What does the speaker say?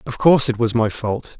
Of course it was my fault.